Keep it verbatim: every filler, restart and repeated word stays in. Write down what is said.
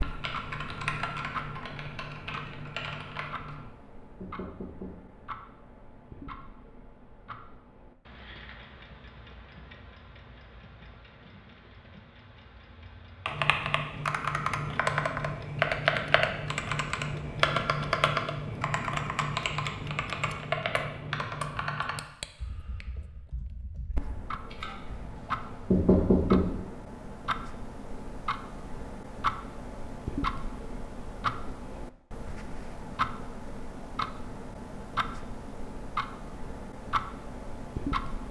(no speech)